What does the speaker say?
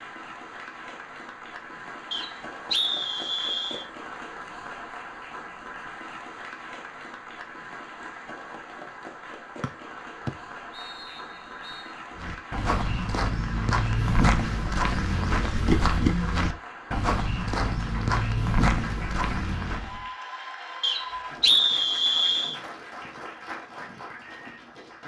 (no speech)